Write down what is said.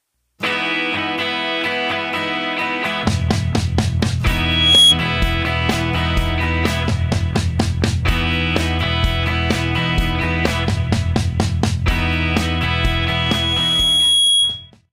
(no speech)